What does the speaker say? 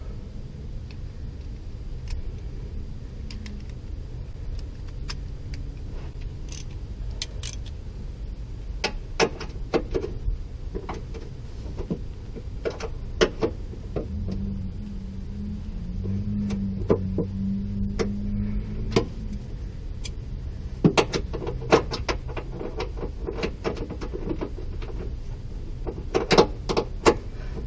(no speech)